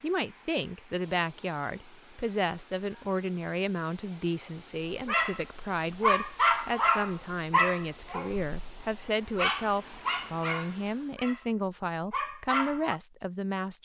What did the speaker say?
You might think that a back yard, possessed of an ordinary amount of decency and civic pride, would, at some time during its career, have said to itself, "Following him, in single file, come the rest of the masters."